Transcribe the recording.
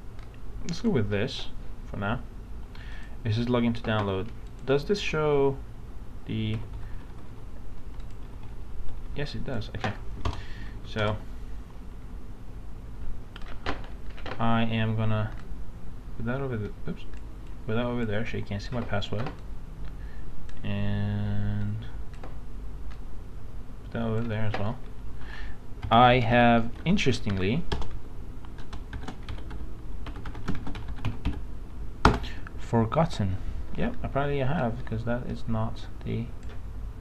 Let's go with this for now. This is login to download. Does this show the... Yes, it does. Okay. So I am gonna put that over the, oops, put that over there so you can't see my password, and put that over there as well. I have, interestingly, forgotten. Yep, apparently I have, because that is not the